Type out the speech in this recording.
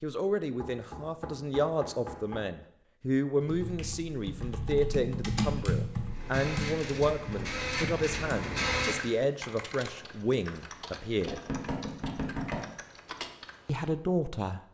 He was already within half a dozen yards of the men, who were moving the scenery from the theatre into the tumbril, and one of the workmen put up his hand as the edge of a fresh wing appeared. He had a daughter,